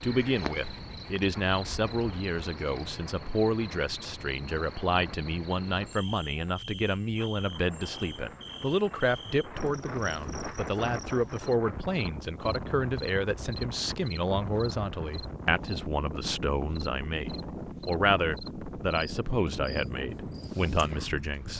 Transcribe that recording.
To begin with, it is now several years ago since a poorly dressed stranger applied to me one night for money enough to get a meal and a bed to sleep in. The little craft dipped toward the ground, but the lad threw up the forward planes and caught a current of air that sent him skimming along horizontally. That is one of the stones I made. Or rather, that I supposed I had made, went on Mr. Jenks.